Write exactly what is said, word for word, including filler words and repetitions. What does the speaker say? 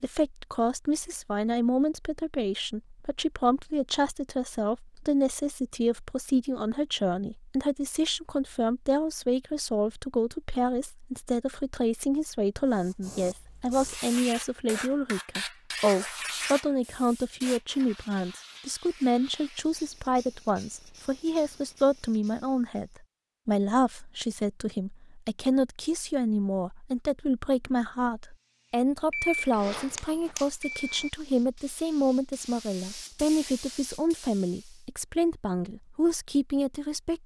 The fact caused Missus Weiner a moment's perturbation, but she promptly adjusted herself to the necessity of proceeding on her journey, and her decision confirmed Darrow's vague resolve to go to Paris instead of retracing his way to London. Yes, I was envious of Lady Ulrika. Oh, not on account of you or Jimmy Brand. This good man shall choose his bride at once, for he hath restored to me my own head. My love, she said to him, I cannot kiss you any more, and that will break my heart. Anne dropped her flowers and sprang across the kitchen to him at the same moment as Marilla. Benefit of his own family, explained Bungle, who was keeping at a respectful